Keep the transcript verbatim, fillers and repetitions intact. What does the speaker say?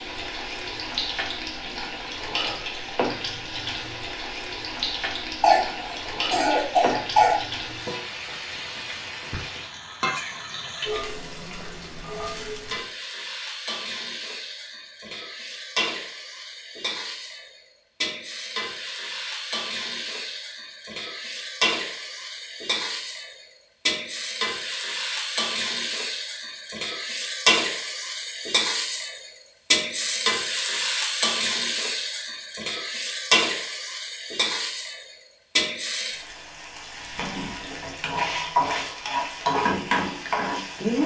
(no speech)